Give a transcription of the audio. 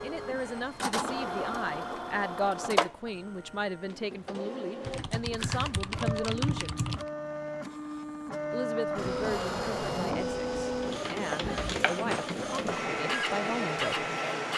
In it there is enough to deceive the eye. Add God Save the Queen, which might have been taken from Lully, and the ensemble becomes an illusion. Elizabeth was a virgin covered by Essex, and a wife complicated by Bolingbroke.